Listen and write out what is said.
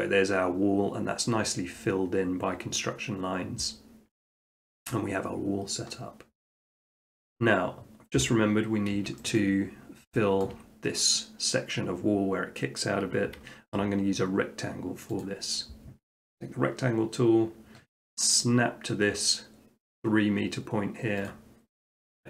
There's our wall, and that's nicely filled in by construction lines. And we have our wall set up. Now, I've just remembered we need to fill this section of wall where it kicks out a bit, and I'm going to use a rectangle for this. Take the rectangle tool, snap to this 3 meter point here,